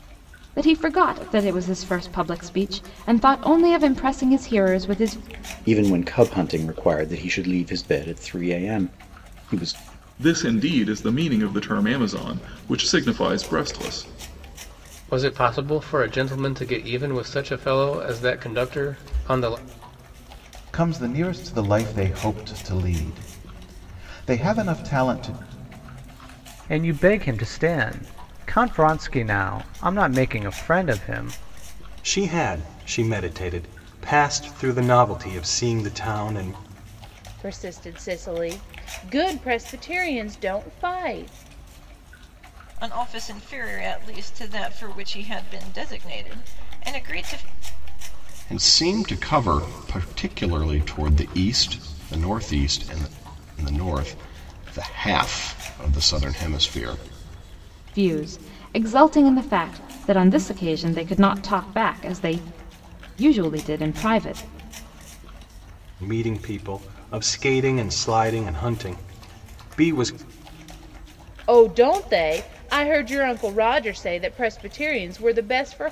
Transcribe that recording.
But he forgot that it was his first public speech, and thought only of impressing his hearers with his... Even when cub hunting required that he should leave his bed at 3 a.m., he was... This indeed is the meaning of the term Amazon, which signifies breastless. Was it possible for a gentleman to get even with such a fellow as that conductor on the... Comes the nearest to the life they hoped to lead. They have enough talent to... And you beg him to stand. Count Vronsky now. I'm not making a friend of him. She had, she meditated, passed through the novelty of seeing the town and... Persisted Cicely. Good Presbyterians don't fight. An office inferior at least to that for which he had been designated, and agreed to... And seemed to cover, particularly toward the east, the northeast, and the north, the half of the southern hemisphere. Views, exulting in the fact that on this occasion they could not talk back as they usually did in private. Meeting people, of skating and sliding and hunting. B was... Oh, don't they? I heard your Uncle Roger say that Presbyterians were the best for